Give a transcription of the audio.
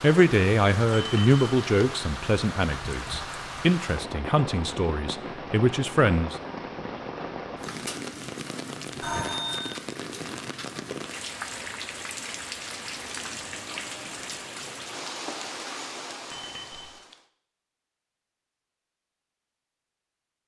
Every day I heard innumerable jokes and pleasant anecdotes, interesting hunting stories in which his friends